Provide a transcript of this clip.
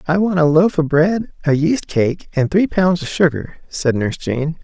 "I want a loaf of bread, a yeast cake, and 3 pounds of sugar," said Nurse Jane.